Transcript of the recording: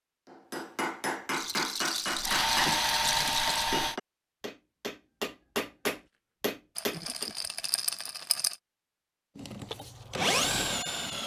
(no speech)